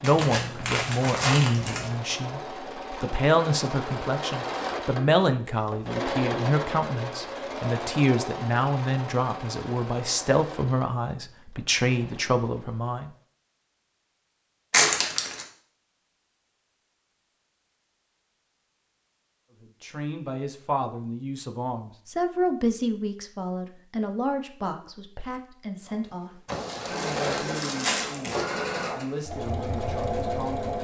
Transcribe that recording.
No one could look more amiable than she. The paleness of her complexion, the melancholy that appeared in her countenance, and the tears that now and then dropped as it were by stealth from her eyes, betrayed the trouble of her mind. Trained by his father in the use of arms. Several busy weeks followed, and a large box was packed and sent off. Enlisted under Charles Congress.